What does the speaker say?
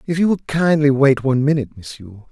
If you will kindly wait 1 minute, monsieur.